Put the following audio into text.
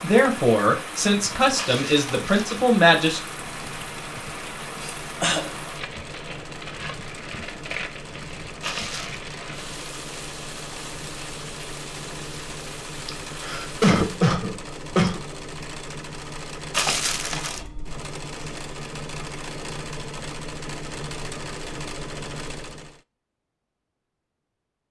Therefore, since custom is the principal